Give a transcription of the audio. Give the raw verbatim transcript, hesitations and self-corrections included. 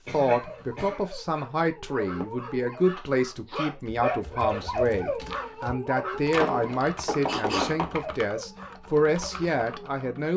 thought the top of some high tree would be a good place to keep me out of harm's way, and that there I might sit and think of death, for as yet I had no